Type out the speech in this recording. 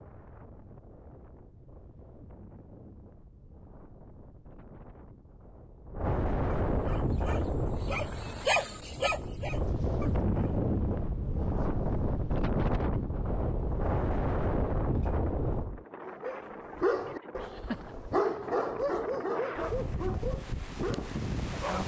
(no speech)